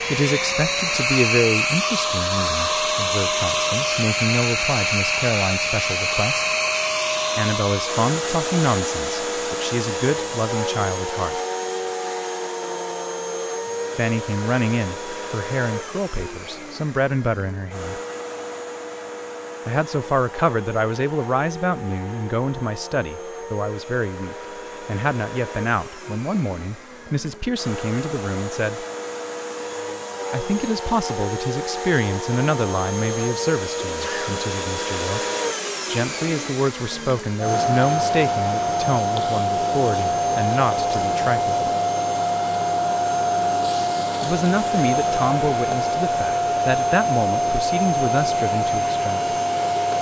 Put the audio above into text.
"It is expected to be a very interesting meeting," observed Constance, making no reply to Miss Caroline's special request. "Annabel is fond of talking nonsense, but she is a good, loving child at heart." Fanny came running in, her hair in curl papers, some bread and butter in her hand. "I had so far recovered that I was able to rise about noon and go into my study, though I was very weak, and had not yet been out, when one morning Mrs. Pearson came into the room and said: 'I think it is possible that his experience in another line may be of service to you,' continued Mr. Yorke. Gently as the words were spoken, there was no mistaking that the tone was one of authority, and not to be trifled with. It was enough for me that Tom bore witness to the fact that at that moment proceedings were thus driven to extremity.